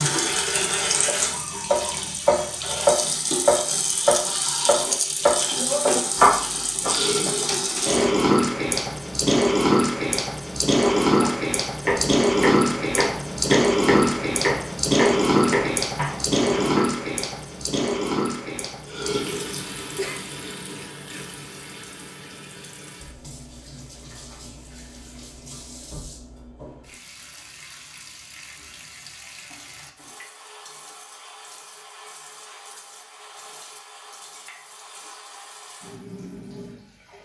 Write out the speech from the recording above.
(no speech)